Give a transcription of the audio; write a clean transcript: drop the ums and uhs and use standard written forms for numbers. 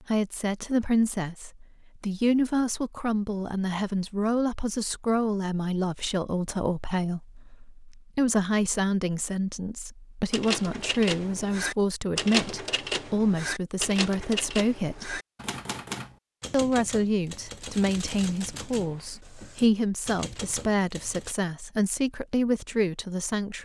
I had said to the princess, "The universe will crumble and the heavens roll up as a scroll ere my love shall alter or pale." It was a high-sounding sentence, but it was not true, as I was forced to admit, almost with the same breath that spoke it. Still resolute to maintain his course, he himself despaired of success and secretly withdrew to the sanctuary.